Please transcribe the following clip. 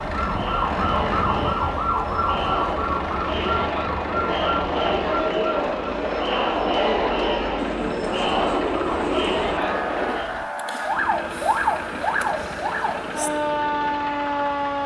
(no speech)